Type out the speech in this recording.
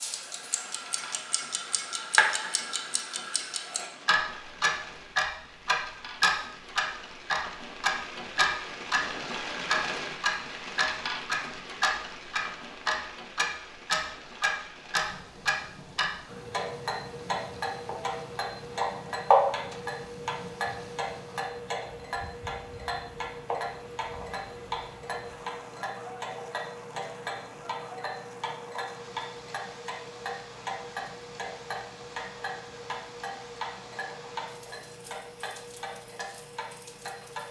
(no speech)